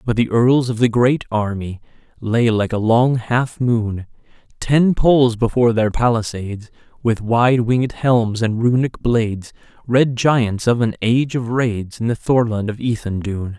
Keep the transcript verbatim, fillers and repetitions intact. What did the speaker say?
But the earls of the great army lay like a long half-moon, ten poles before their palisades, with wide-winged helms and runic blades, red giants of an age of raids in the Thorland of Ethandune.